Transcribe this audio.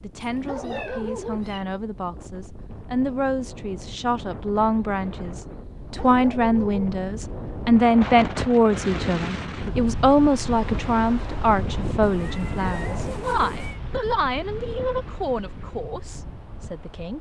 The tendrils of the peas hung down over the boxes, and the rose trees shot up long branches, twined round the windows, and then bent towards each other. It was almost like a triumphant arch of foliage and flowers. "Why, the lion and the unicorn, of course," said the king.